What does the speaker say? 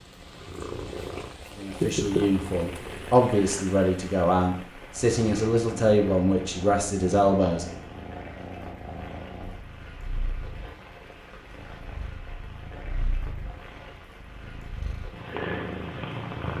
in official uniform, obviously ready to go on, sitting at a little table on which he rested his elbows.